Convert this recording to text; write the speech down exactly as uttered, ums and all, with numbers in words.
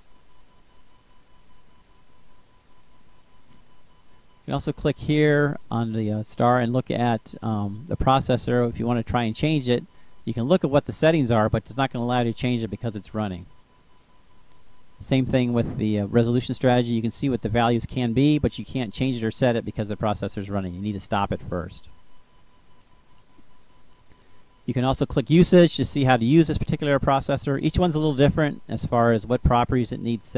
You can also click here on the uh, star and look at um, the processor. If you want to try and change it, you can look at what the settings are, but it's not going to allow you to change it because it's running. Same thing with the uh, resolution strategy. You can see what the values can be, but you can't change it or set it because the processor is running. You need to stop it first. You can also click usage to see how to use this particular processor. Each one's a little different as far as what properties it needs set.